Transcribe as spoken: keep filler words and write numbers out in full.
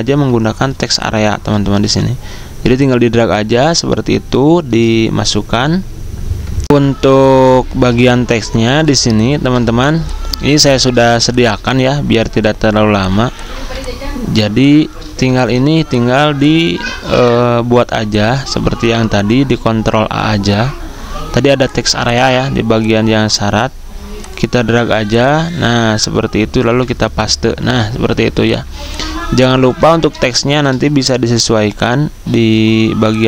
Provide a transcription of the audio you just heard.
aja menggunakan text area teman-teman di sini. Jadi tinggal di drag aja seperti itu, dimasukkan. Untuk bagian teksnya di sini teman-teman, ini saya sudah sediakan ya biar tidak terlalu lama. Jadi tinggal ini tinggal dibuat e, aja seperti yang tadi, di Ctrl A aja. Tadi ada text area ya di bagian yang syarat, kita drag aja. Nah seperti itu, lalu kita paste. Nah seperti itu ya. Jangan lupa untuk teksnya nanti bisa disesuaikan di bagian